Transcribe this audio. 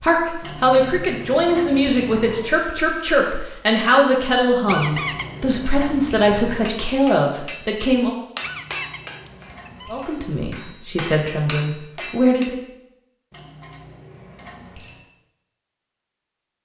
Hark! How the cricket joins the music with its chirp, chirp, chirp, and how the kettle hums. Those presents that I took such care of, that came Welcome to me, she said, trembling. Where did they